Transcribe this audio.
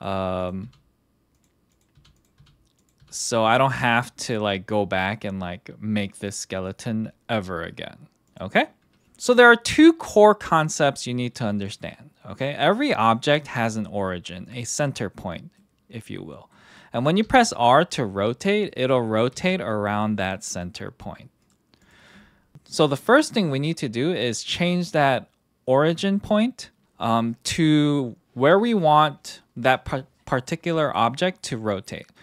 So I don't have to like go back and like make this skeleton ever again. Okay? So there are two core concepts you need to understand. Okay? Every object has an origin, a center point, if you will. And when you press R to rotate, it'll rotate around that center point. So the first thing we need to do is change that origin point to where we want that particular object to rotate.